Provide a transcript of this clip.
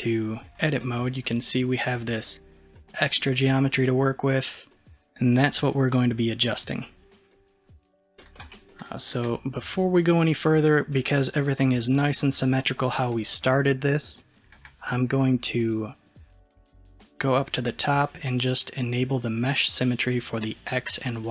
to edit mode, you can see we have this extra geometry to work with, and that's what we're going to be adjusting. So before we go any further, because everything is nice and symmetrical how we started this, I'm going to go up to the top and just enable the mesh symmetry for the X and Y